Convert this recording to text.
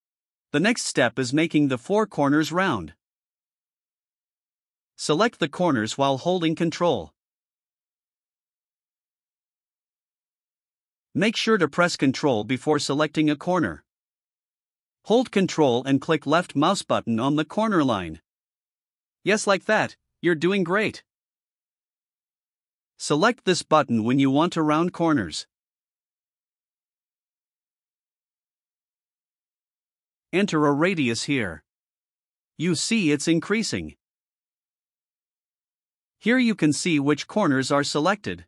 The next step is making the 4 corners round. Select the corners while holding Ctrl. Make sure to press Ctrl before selecting a corner. Hold Ctrl and click left mouse button on the corner line. Yes, like that, you're doing great. Select this button when you want to round corners. Enter a radius here. You see it's increasing. Here you can see which corners are selected.